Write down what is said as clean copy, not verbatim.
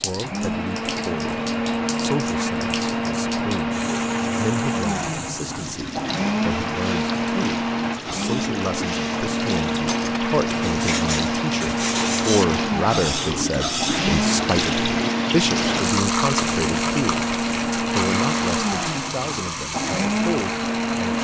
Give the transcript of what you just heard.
World Heavyweight Warrior, Soldier Science was supreme. Men had learned consistency. They had learned too the social lessons of Christianity apart from a divine teacher, or rather, they said, in spite of it. Bishops were being consecrated too. There were not less than 2,000 of them, I am told, and